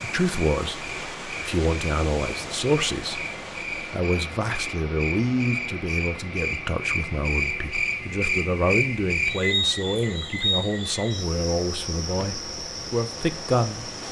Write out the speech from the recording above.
Truth was, if you want to analyse the sources, I was vastly relieved to be able to get in touch with my own people. We drifted around doing plain sewing and keeping a home somewhere always for the boy. We're thick gun.